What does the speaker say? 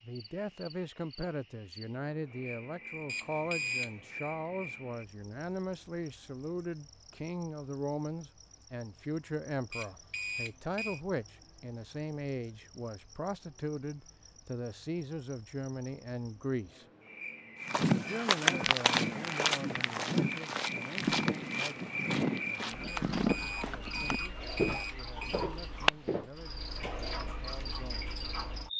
The death of his competitors united the Electoral College, and Charles was unanimously saluted King of the Romans and future Emperor, a title which, in the same age, was prostituted to the Caesars of Germany and Greece. The Germans were no more than